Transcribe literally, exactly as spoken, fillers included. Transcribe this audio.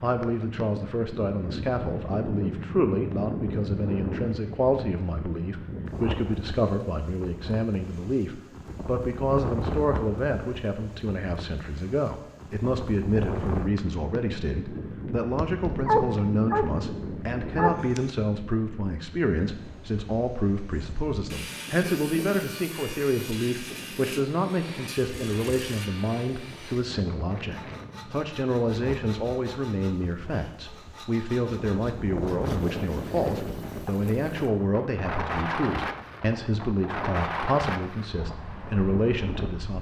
I believe that Charles the First died on the scaffold. I believe truly, not because of any intrinsic quality of my belief, which could be discovered by merely examining the belief, but because of an historical event which happened two and a half centuries ago. It must be admitted, for the reasons already stated, that logical principles are known to us and cannot be themselves proved by experience, since all proof presupposes them. Hence, it will be better to seek for a theory of belief which does not make it consist in the relation of the mind to a single object. Such generalizations always remain mere facts. We feel that there might be a world in which they were false, though in the actual world they happen to be true. Hence, his belief cannot possibly consist in a relation to this object.